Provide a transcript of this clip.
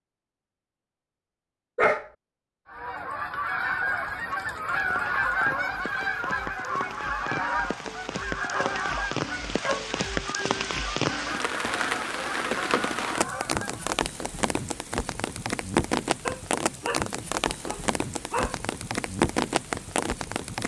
(no speech)